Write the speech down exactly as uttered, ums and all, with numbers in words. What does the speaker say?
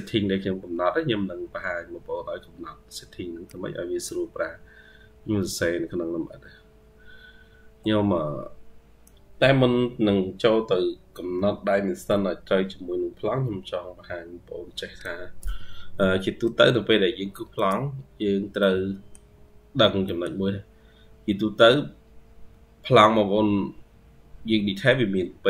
setting đểខ្ញុំកំណត់ខ្ញុំនឹងបង្ហាញបងប្អូនឲ្យកំណត់ setting នឹងធ្វើម៉េចឲ្យវាស្រួលប្រើខ្ញុំសរសេរនៅក្នុងលំអិតខ្ញុំតែមុននឹងចូលទៅកំណត់ dimension ឲ្យត្រូវជាមួយនឹងប្លង់ខ្ញុំចង់បង្ហាញបងប្អូនចេះថាជាទូទៅទៅពេលដែលយើងគូសប្លង់យើងត្រូវដឹងចំណុចមួយជាទូទៅប្លង់បងប្អូនយើង detail វាមាន